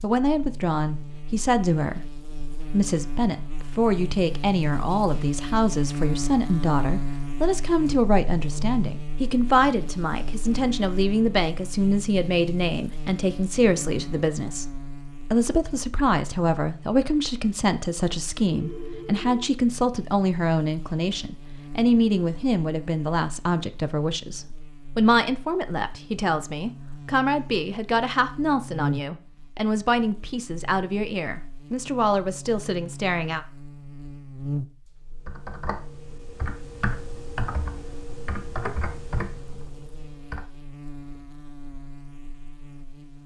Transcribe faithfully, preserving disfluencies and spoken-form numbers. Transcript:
But when they had withdrawn, he said to her, "Missus Bennet, before you take any or all of these houses for your son and daughter, let us come to a right understanding." He confided to Mike his intention of leaving the bank as soon as he had made a name and taking seriously to the business. Elizabeth was surprised, however, that Wickham should consent to such a scheme, and had she consulted only her own inclination, any meeting with him would have been the last object of her wishes. "When my informant left, he tells me, Comrade B had got a half Nelson on you, and was biting pieces out of your ear." Mister Waller was still sitting staring out.